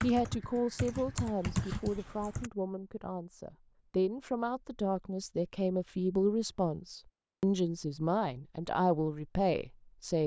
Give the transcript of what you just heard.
He had to call several times before the frightened woman could answer. Then from out the darkness there came a feeble response. "Vengeance is mine, and I will repay," said